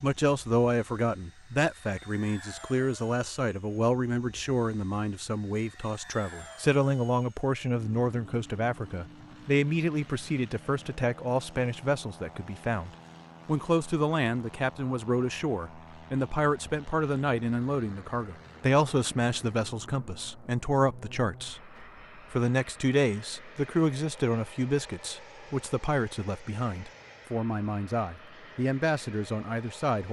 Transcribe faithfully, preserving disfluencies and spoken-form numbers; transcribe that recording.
Much else, though, I have forgotten. That fact remains as clear as the last sight of a well-remembered shore in the mind of some wave-tossed traveler. Settling along a portion of the northern coast of Africa, they immediately proceeded to first attack all Spanish vessels that could be found. When close to the land, the captain was rowed ashore, and the pirates spent part of the night in unloading the cargo. They also smashed the vessel's compass and tore up the charts. For the next two days, the crew existed on a few biscuits, which the pirates had left behind. For my mind's eye, the ambassadors on either side